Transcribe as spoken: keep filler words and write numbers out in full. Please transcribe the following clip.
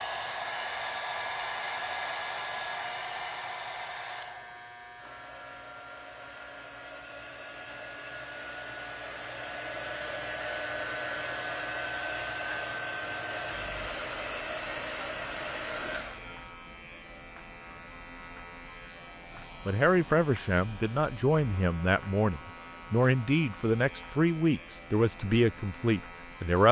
But Harry Feversham did not join him that morning, nor indeed for the next three weeks. There was to be a complete and irrevocable